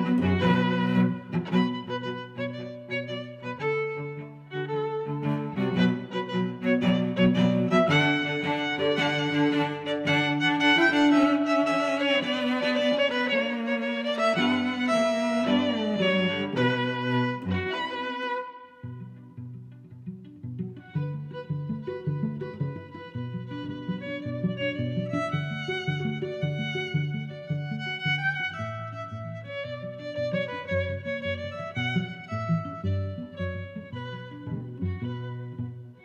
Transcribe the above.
(no speech)